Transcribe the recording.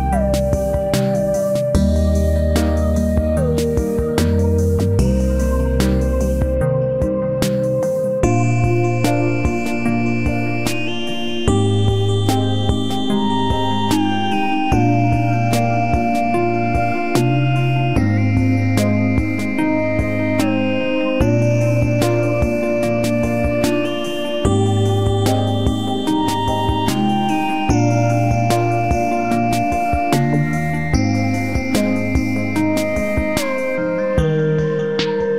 (no speech)